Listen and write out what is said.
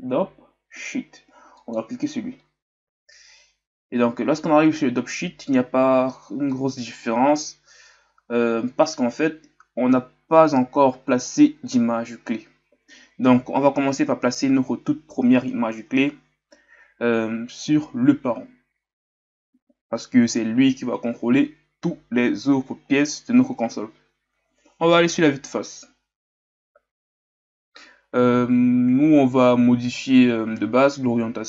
Dope Sheet. On va cliquer sur lui. Et donc lorsqu'on arrive sur le Dope Sheet, il n'y a pas une grosse différence parce qu'en fait on n'a pas encore placé d'image clé. Donc on va commencer par placer notre toute première image clé sur le parent, parce que c'est lui qui va contrôler toutes les autres pièces de notre console. On va aller sur la vue de face. Nous on va modifier de base l'orientation.